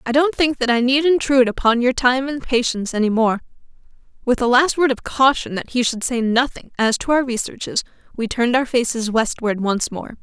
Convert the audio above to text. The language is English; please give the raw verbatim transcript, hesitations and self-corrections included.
I don't think that I need intrude upon your time and patience any more." With a last word of caution that he should say nothing as to our researches, we turned our faces westward once more.